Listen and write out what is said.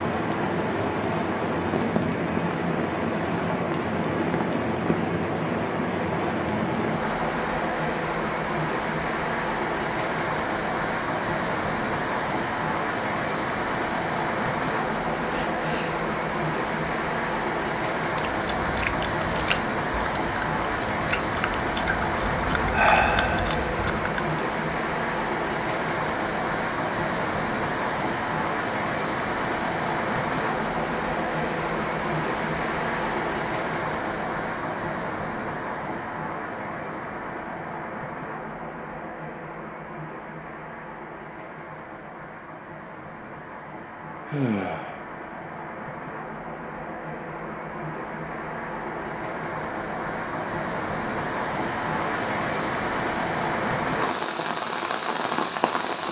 (no speech)